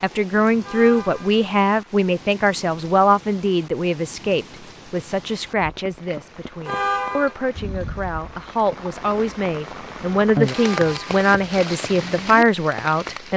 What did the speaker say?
After growing through what we have, we may think ourselves well off indeed that we have escaped with such a scratch as this between us. Before approaching a corral, a halt was always made, and one of the Fingoes went on ahead to see if the fires were out,